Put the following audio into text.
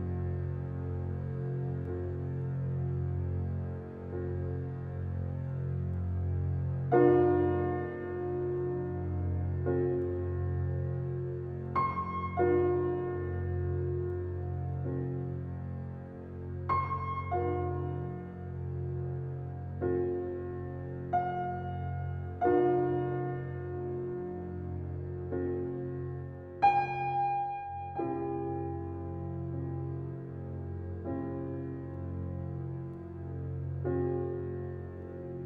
(no speech)